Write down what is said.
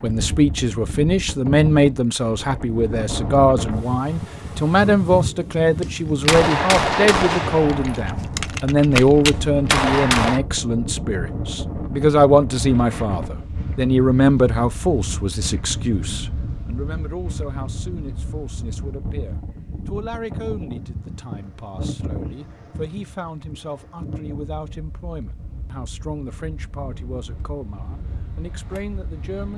When the speeches were finished, the men made themselves happy with their cigars and wine, till Madame Voss declared that she was already half dead with the cold and damp, and then they all returned to the inn in excellent spirits. "Because I want to see my father." Then he remembered how false was this excuse, and remembered also how soon its falseness would appear. To Alaric only did the time pass slowly, for he found himself utterly without employment. How strong the French party was at Colmar, and explained that the Germans